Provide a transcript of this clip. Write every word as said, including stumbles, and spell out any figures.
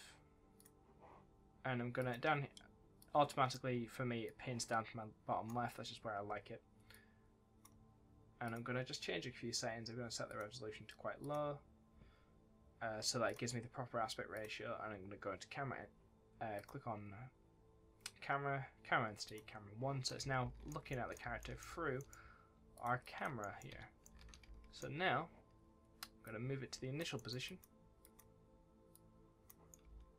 And I'm gonna down here, automatically for me it pins down to my bottom left. That's just where I like it. And I'm gonna just change a few settings. I'm gonna set the resolution to quite low, uh, so that it gives me the proper aspect ratio. And I'm gonna go into camera, uh, click on camera, camera entity, camera one. So it's now looking at the character through our camera here. So now I'm gonna move it to the initial position.